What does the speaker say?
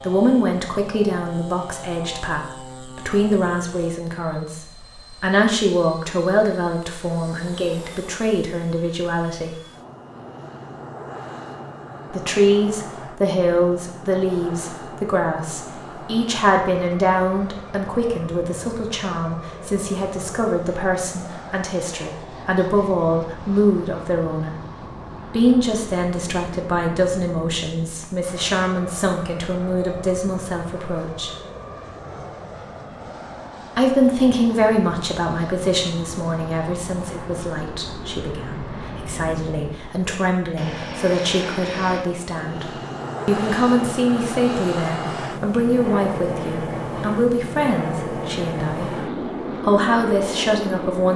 The woman went quickly down the box-edged path between the raspberries and currants, and as she walked, her well-developed form and gait betrayed her individuality. The trees, the hills, the leaves, the grass, each had been endowed and quickened with a subtle charm since he had discovered the person and history, and above all, mood of their owner. Being just then distracted by a dozen emotions, Mrs. Sharman sunk into a mood of dismal self-reproach. "I've been thinking very much about my position this morning ever since it was light," she began, excitedly and trembling so that she could hardly stand. "You can come and see me safely then, and bring your wife with you, and we'll be friends, she and I. Oh, how this shutting up of one